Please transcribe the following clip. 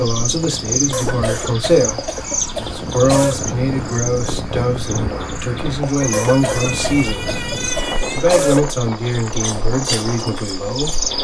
The laws of the state is defined wholesale. Squirrels, painted grouse, doves, and turkeys enjoy long close seasons. The bag limits on deer and game birds are reasonably low.